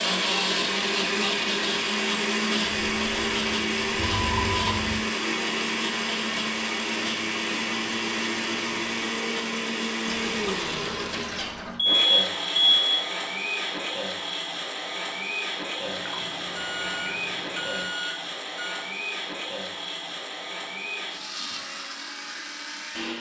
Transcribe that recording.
(no speech)